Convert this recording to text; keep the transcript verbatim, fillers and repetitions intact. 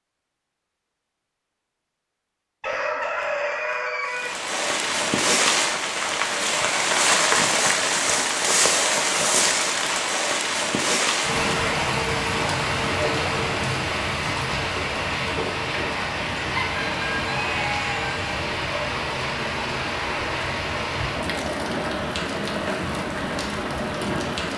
(no speech)